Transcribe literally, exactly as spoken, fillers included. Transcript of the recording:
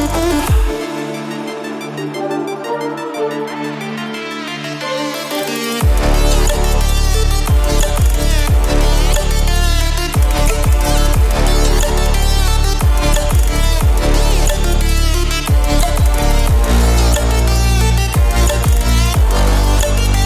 (no speech)